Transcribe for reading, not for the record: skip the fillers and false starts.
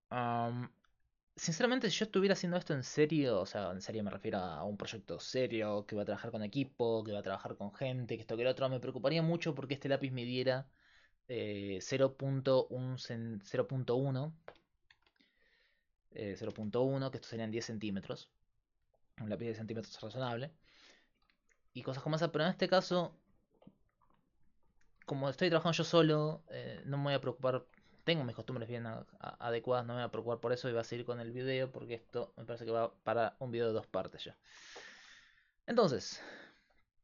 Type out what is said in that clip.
Sinceramente, si yo estuviera haciendo esto en serio, o sea, en serio me refiero a un proyecto serio, que va a trabajar con equipo, que va a trabajar con gente, que esto que lo otro, me preocuparía mucho porque este lápiz midiera 0.1, que esto serían 10 centímetros. Un lápiz de centímetros es razonable. Y cosas como esa, pero en este caso, como estoy trabajando yo solo, no me voy a preocupar. Tengo mis costumbres bien adecuadas, no me voy a preocupar por eso y voy a seguir con el video porque esto me parece que va para un video de 2 partes ya. Entonces,